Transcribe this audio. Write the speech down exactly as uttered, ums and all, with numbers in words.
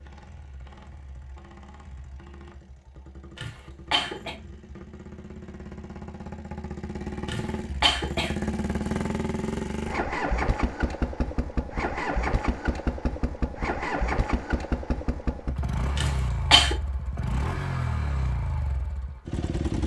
(no speech)